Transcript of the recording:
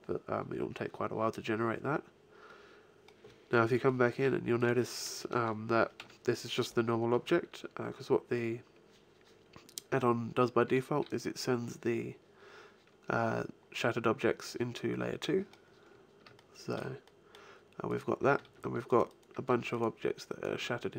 but it'll take quite a while to generate that. Now if you come back in, and you'll notice that this is just the normal object, because what the add-on does by default is it sends the shattered objects into layer 2. So we've got that, and we've got a bunch of objects that are shattered